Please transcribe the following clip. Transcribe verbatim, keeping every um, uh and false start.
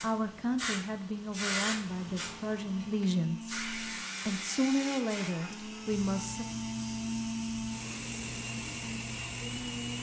Our country had been overrun by the Trojan legions, and sooner or later we must